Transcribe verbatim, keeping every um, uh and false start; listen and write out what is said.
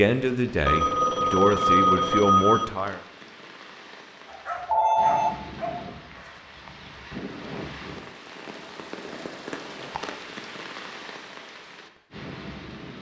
the end of the day, Dorothy would feel more tired.